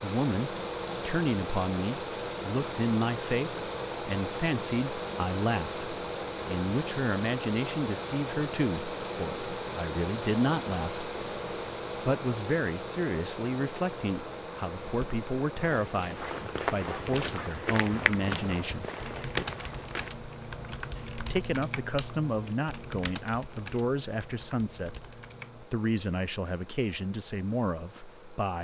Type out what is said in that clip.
The woman, turning upon me, looked in my face, and fancied I laughed, in which her imagination deceived her too, for I really did not laugh, but was very seriously reflecting how the poor people were terrified by the force of their own imagination. Taken up the custom of not going out of doors after sunset, the reason I shall have occasion to say more of by